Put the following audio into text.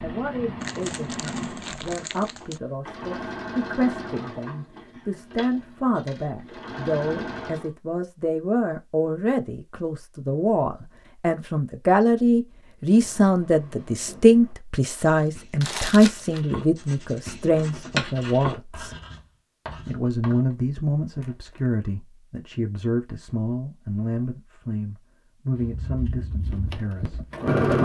Worried Abraham ran up to the rosters, requesting them to stand farther back, though, as it was, they were already close to the wall, and from the gallery resounded the distinct, precise, enticingly rhythmical strains of a waltz. It was in one of these moments of obscurity that she observed a small and lambent flame moving at some distance on the terrace.